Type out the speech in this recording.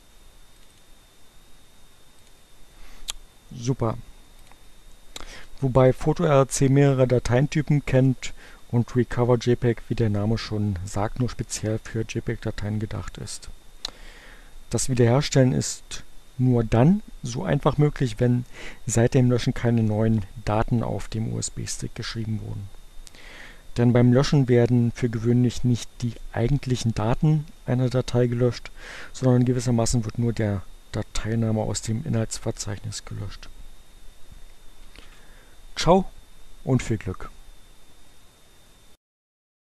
Super. Wobei PhotoRC mehrere Dateientypen kennt und Recover JPEG, wie der Name schon sagt, nur speziell für JPEG-Dateien gedacht ist. Das Wiederherstellen ist nur dann so einfach möglich, wenn seit dem Löschen keine neuen Daten auf dem USB-Stick geschrieben wurden. Denn beim Löschen werden für gewöhnlich nicht die eigentlichen Daten einer Datei gelöscht, sondern gewissermaßen wird nur der Dateiname aus dem Inhaltsverzeichnis gelöscht. Ciao und viel Glück!